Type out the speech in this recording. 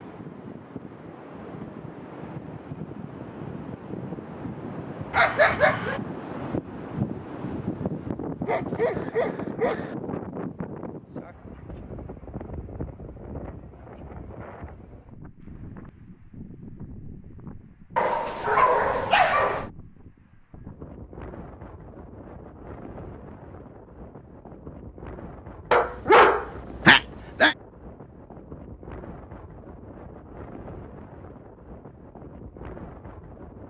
Sorry.